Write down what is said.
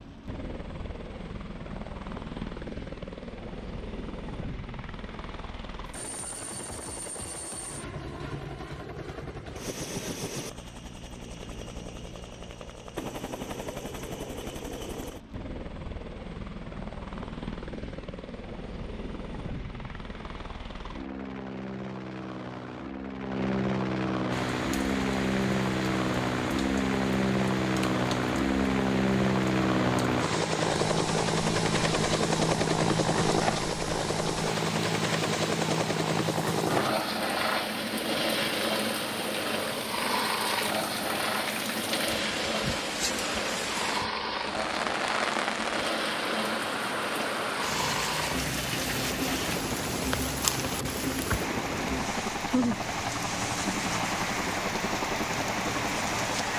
(no speech)